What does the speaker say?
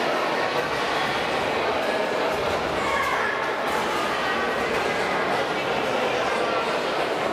(no speech)